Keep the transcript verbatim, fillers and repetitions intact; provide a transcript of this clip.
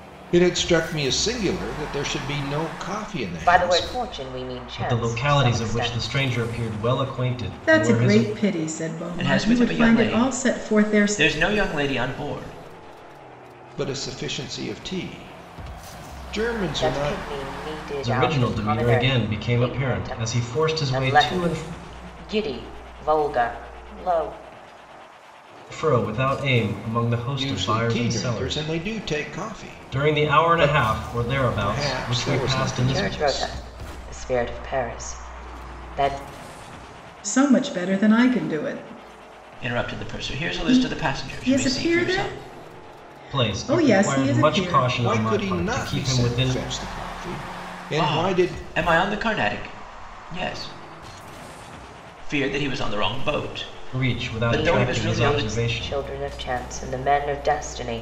It had struck me as singular that there should be no coffee in the house. By the word fortune, we mean chance. The localities of which the stranger appeared well acquainted. That's a great his... pity, said Beaumont. Has you would find it all set forth there. There's no young lady on board. But a sufficiency of tea. Germans are not... His original demeanor again became apparent as he forced his way to and fro. Giddy, vulgar, low. Fro without aim among the host of buyers and sellers, and they do take coffee. During the hour and a half or thereabouts which we passed in this place. The spirit of Paris. That so much better than I can do it. Interrupted the purser. Here's a list he, of the passengers. He has appeared then? Place. Oh yes, he is much appeared. Caution why on my part to keep him within. The coffee? And oh, why did? Am I on the Carnatic? Yes. Feared that he was on the wrong boat. Reach without attracting his observation. Children of chance and the men of destiny.